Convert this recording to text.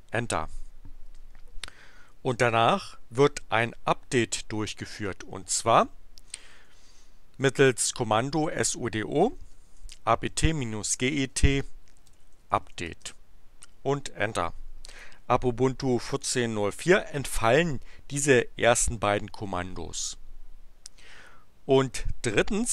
Enter. Und danach wird ein Update durchgeführt, und zwar mittels Kommando sudo apt-get update und Enter. Ab Ubuntu 14.04 entfallen diese ersten beiden Kommandos. Und drittens